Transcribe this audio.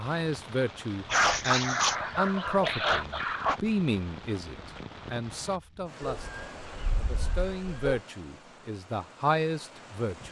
highest virtue, and unprofiting, beaming is it, and soft of lustre. A bestowing virtue is the highest virtue.